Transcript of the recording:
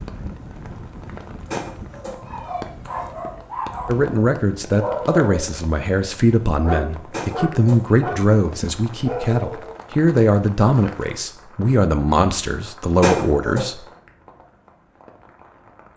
There are written records that other races of Mahares feed upon men. They keep them in great droves as we keep cattle. Here they are the dominant race. We are the monsters, the lower orders.